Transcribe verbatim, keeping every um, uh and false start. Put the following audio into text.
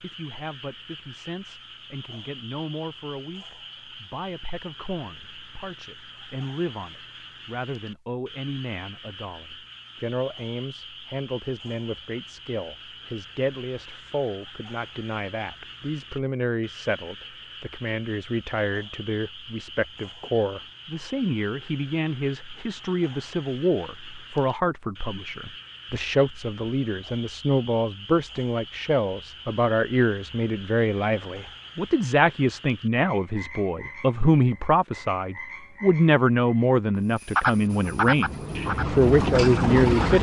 If you have but fifty cents and can get no more for a week, buy a peck of corn, parch it, and live on it, rather than owe any man a dollar. General Ames handled his men with great skill. His deadliest foe could not deny that. These preliminaries settled, the commanders retired to their respective corps. The same year he began his History of the Civil War for a Hartford publisher. The shouts of the leaders and the snowballs bursting like shells about our ears made it very lively. What did Zacchaeus think now of his boy, of whom he prophesied would never know more than enough to come in when it rained? For which I was nearly fitted.